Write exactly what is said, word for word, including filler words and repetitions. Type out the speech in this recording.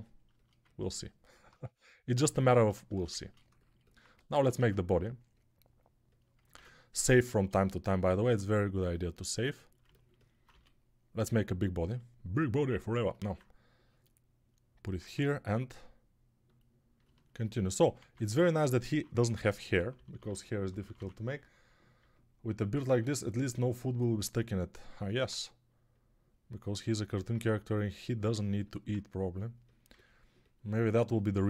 We'll see. It's just a matter of we'll see. Now let's make the body. Save from time to time, by the way. It's a very good idea to save. Let's make a big body. Big body forever. No. Put it here and continue. So, it's very nice that he doesn't have hair, because hair is difficult to make. With a beard like this, at least no food will be stuck in it. Ah, yes. Because he's a cartoon character and he doesn't need to eat, probably. Maybe that will be the